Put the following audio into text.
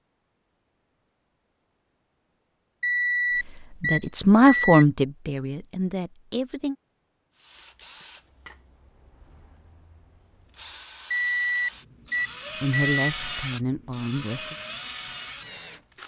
that it's my formative period and that everything in her left hand and arm was